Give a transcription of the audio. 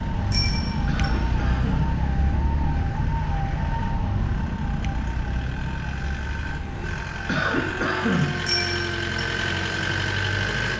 (no speech)